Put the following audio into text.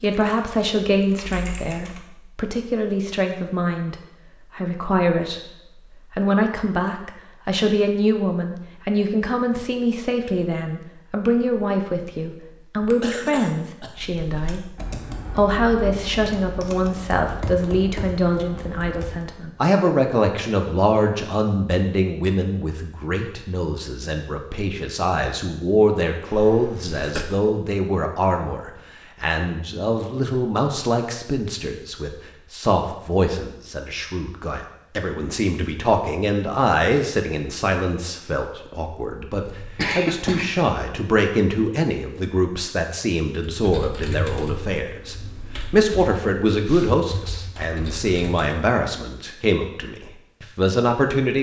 Yet perhaps I shall gain strength there, particularly strength of mind. I require it. And when I come back, I shall be a new woman, and you can come and see me safely then, and bring your wife with you, and we'll be friends, she and I. Oh, how this shutting up of oneself does lead to indulgence in idle sentiment. I have a recollection of large unbending women with great noses and rapacious eyes, who wore their clothes as though they were armour, and of little mouse-like spinsters with soft voices and a shrewd glance. Everyone seemed to be talking, and I, sitting in silence, felt awkward, but I was too shy to break into any of the groups that seemed absorbed in their own affairs. Miss Waterford was a good hostess, and seeing my embarrassment, came up to me. If, as an opportunity